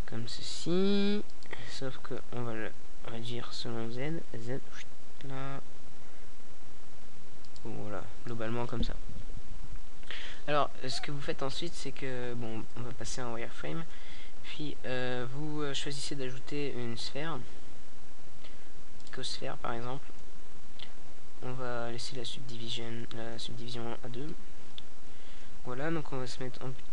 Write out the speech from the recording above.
comme ceci, sauf que on va le réduire selon Z, là, voilà, globalement comme ça. Alors ce que vous faites ensuite, c'est que bon, on va passer en wireframe, puis vous choisissez d'ajouter une sphère, icosphère par exemple. On va laisser la subdivision à 2. Voilà, donc on va se mettre en